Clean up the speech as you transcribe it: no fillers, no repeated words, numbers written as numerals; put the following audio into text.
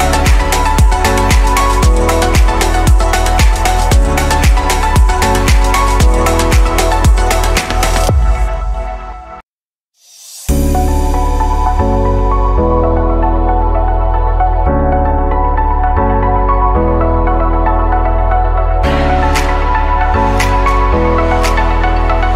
(no speech)